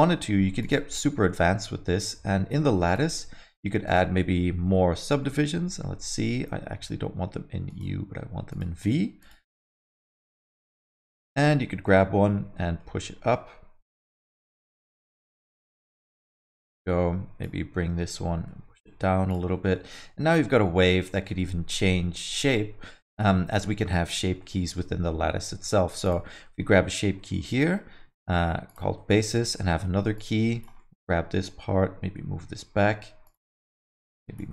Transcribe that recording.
wanted to, you could get super advanced with this, and in the lattice you could add maybe more subdivisions. Let's see, I actually don't want them in U, but I want them in V. And you could grab one and push it up. Go, maybe bring this one, push it down a little bit. And now you've got a wave that could even change shape, as we can have shape keys within the lattice itself. So if we grab a shape key here, called basis, and have another key, grab this part, maybe move this back, maybe